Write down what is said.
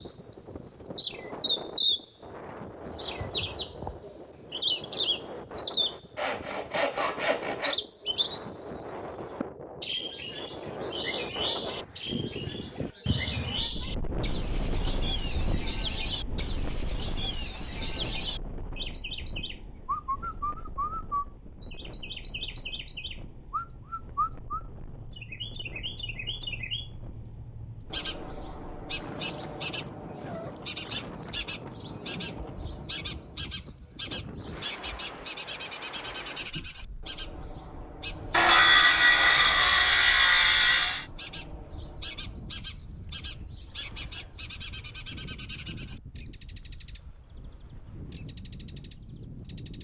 (no speech)